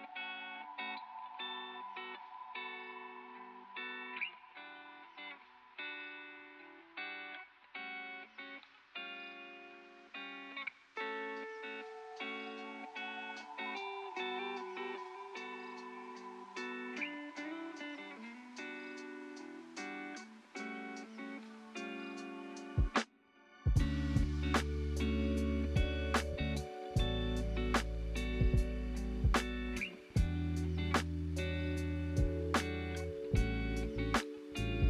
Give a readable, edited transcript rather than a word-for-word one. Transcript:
(no speech)